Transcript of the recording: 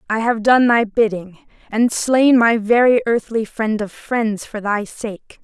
I have done thy bidding, and slain my very earthly friend of friends for thy sake.